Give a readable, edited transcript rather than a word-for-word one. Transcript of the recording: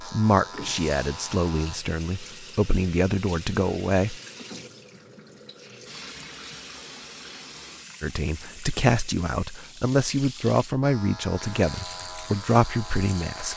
Mark, she added slowly and sternly, opening the other door to go away. To cast you out, unless you withdraw from my reach altogether, or drop your pretty mask.